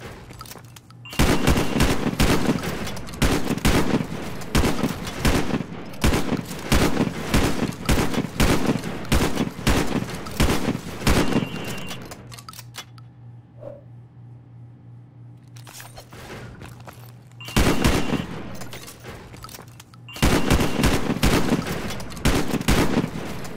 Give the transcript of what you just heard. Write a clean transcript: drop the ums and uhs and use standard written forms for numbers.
(no speech)